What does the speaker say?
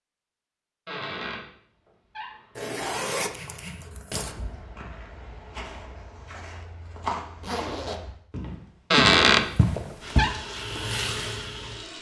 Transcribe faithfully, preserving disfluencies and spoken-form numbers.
(no speech)